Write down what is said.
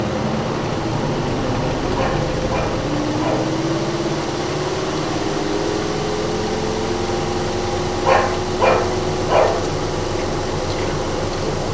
(no speech)